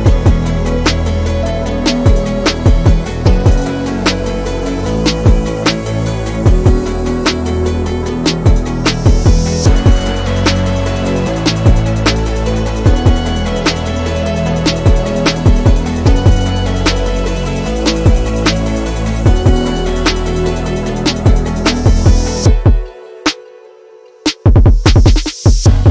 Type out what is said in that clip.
(no speech)